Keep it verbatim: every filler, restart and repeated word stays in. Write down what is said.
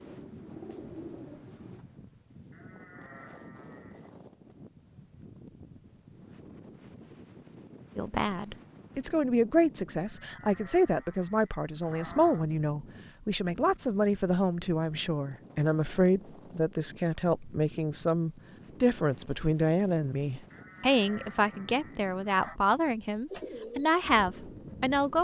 Feel bad. It's going to be a great success. I can say that because my part is only a small one, you know. We shall make lots of money for the home, too, I'm sure. And I'm afraid that this can't help making some difference between Diana and me. Paying if I could get there without bothering him. And I have. And I'll go